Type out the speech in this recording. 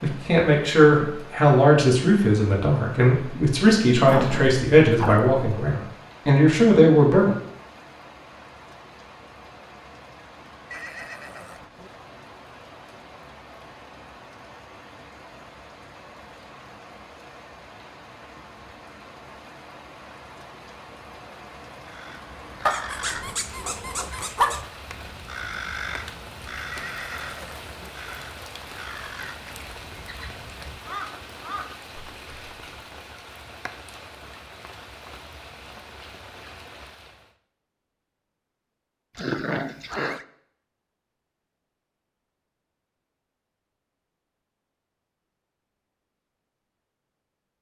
I can't make sure how large this roof is in the dark, and it's risky trying to trace the edges by walking around. And you're sure they were burnt?